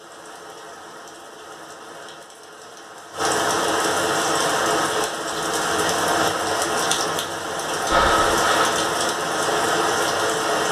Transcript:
(no speech)